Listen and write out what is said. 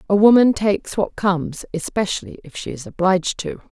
A woman takes what comes, especially if she is obliged to.